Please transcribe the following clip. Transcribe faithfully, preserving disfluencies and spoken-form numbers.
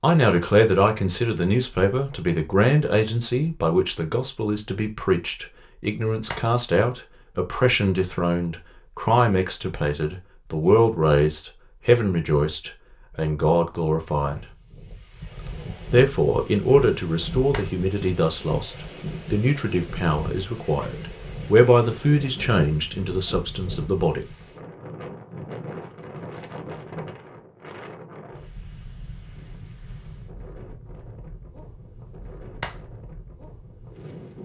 I now declare that I consider the newspaper to be the grand agency by which the gospel is to be preached, ignorance cast out, oppression dethroned, crime extirpated, the world raised, heaven rejoiced, and God glorified. Therefore, in order to restore the humidity thus lost, the nutritive power is required, whereby the food is changed into the substance of the body.